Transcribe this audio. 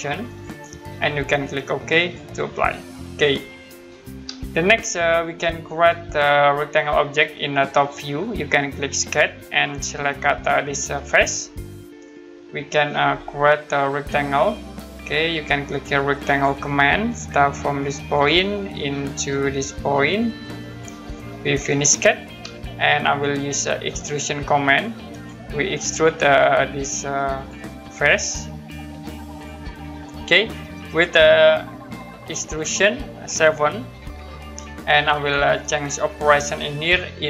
and you can click OK to apply. Okay. The next, we can create a rectangle object in the top view. You can click sketch and select this face. We can create a rectangle. Okay, you can click a rectangle command. Start from this point into this point. We finish sketch, and I will use extrusion command. We extrude this face. Okay, with extrusion 7. And I will change operation in here